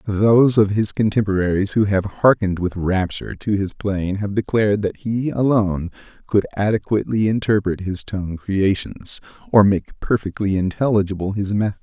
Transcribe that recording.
Those of his contemporaries who have hearkened with rapture to his playing have declared that he alone could adequately interpret his tone creations, or make perfectly intelligible his method.